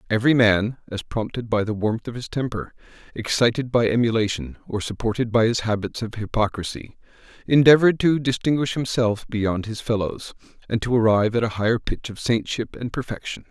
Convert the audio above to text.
Every man, as prompted by the warmth of his temper, excited by emulation, or supported by his habits of hypocrisy, endeavoured to distinguish himself beyond his fellows, and to arrive at a higher pitch of saintship and perfection.